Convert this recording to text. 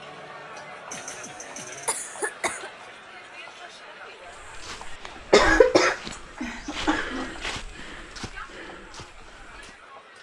(no speech)